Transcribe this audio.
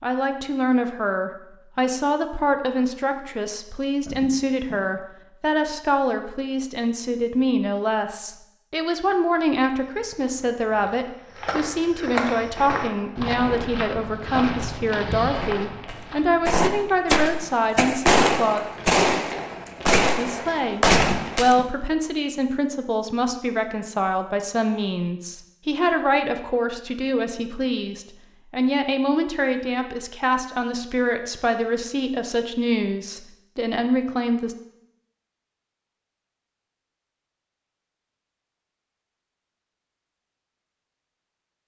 I like to learn of her. I saw the part of instructress pleased and suited her, that of scholar pleased and suited me no less." "It was one morning after Christmas," said the Rabbit, who seemed to enjoy talking now that he had overcome his fear of Dorothy, "and I was sitting by the roadside when Santa Claus his sleigh. Well, propensities and principles must be reconciled by some means. He had a right, of course, to do as he pleased, and yet a momentary damp is cast on the spirits by the receipt of such news, and unreclaimed the